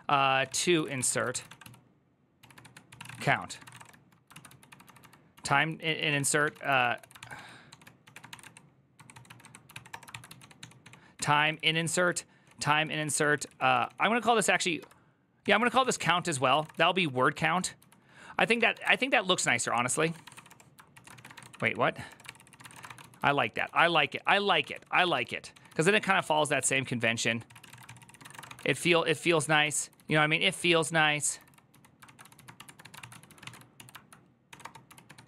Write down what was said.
to insert count. Time and insert time in insert. I'm going to call this actually, yeah, I'm going to call this count as well. That'll be word count. I think that looks nicer, honestly. Wait, what? I like that. I like it. Because then it kind of follows that same convention. It feels nice. You know what I mean? It feels nice.